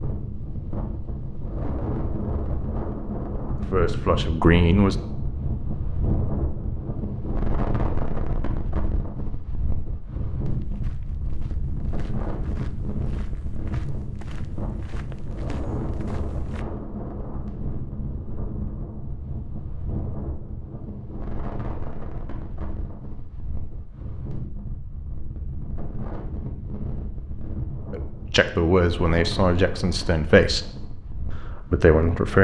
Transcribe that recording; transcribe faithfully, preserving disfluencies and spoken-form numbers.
The first flush of green was checked the woods when they saw Jackson's stern face, but they weren't referring